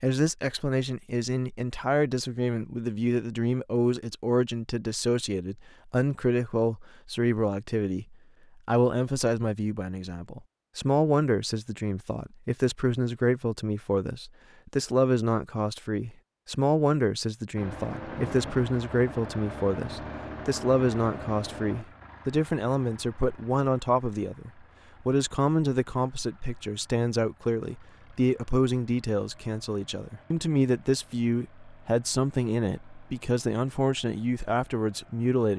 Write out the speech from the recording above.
as this explanation is in entire disagreement with the view that the dream owes its origin to dissociated, uncritical cerebral activity. I will emphasize my view by an example. Small wonder, says the dream thought, if this person is grateful to me for this. This love is not cost-free. Small wonder, says the dream thought, if this person is grateful to me for this. This love is not cost-free. The different elements are put one on top of the other. What is common to the composite picture stands out clearly. The opposing details cancel each other. It seemed to me that this view had something in it, because the unfortunate youth afterwards mutilated